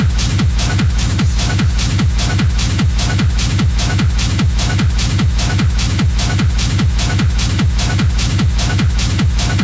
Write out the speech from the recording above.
(no speech)